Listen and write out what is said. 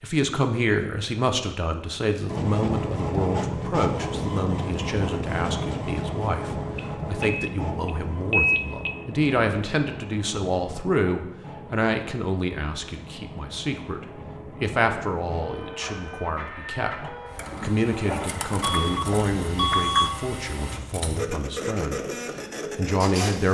If he has come here, as he must have done, to say that the moment of the world's reproach is the moment he has chosen to ask you to be his wife, I think that you will owe him more than love. Indeed, I have intended to do so all through, and I can only ask you to keep my secret, if after all it should require to be kept. Communicated to the company in the drawing room the great good fortune which had fallen upon his friend, and Johnny had